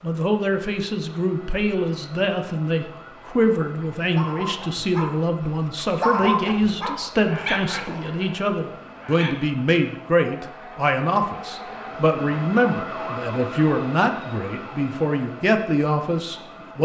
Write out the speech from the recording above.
But though their faces grew pale as death, and they quivered with anguish to see their loved ones suffer, they gazed steadfastly at each other. Going to be made great by an office. But remember that if you're not great before you get the office,